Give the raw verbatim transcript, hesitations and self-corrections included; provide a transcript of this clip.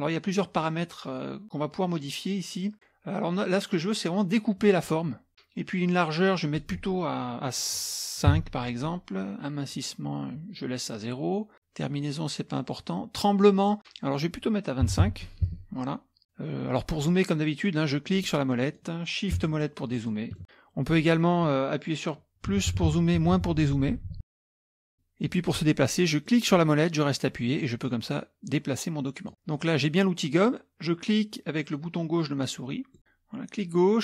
Alors il y a plusieurs paramètres euh, qu'on va pouvoir modifier ici. Alors là, ce que je veux, c'est vraiment découper la forme. Et puis une largeur, je vais mettre plutôt à, à cinq par exemple. Amincissement, je laisse à zéro. Terminaison, c'est pas important. Tremblement, alors je vais plutôt mettre à vingt-cinq. Voilà. Euh, alors pour zoomer, comme d'habitude, hein, je clique sur la molette. Shift molette pour dézoomer. On peut également euh, appuyer sur plus pour zoomer, moins pour dézoomer. Et puis pour se déplacer, je clique sur la molette, je reste appuyé et je peux comme ça déplacer mon document. Donc là, j'ai bien l'outil gomme. Je clique avec le bouton gauche de ma souris. Voilà, clic gauche.